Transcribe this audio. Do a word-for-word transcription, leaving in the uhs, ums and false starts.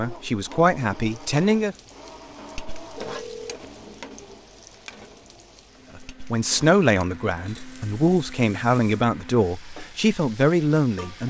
She was quite happy tending a... When snow lay on the ground and wolves came howling about the door, she felt very lonely and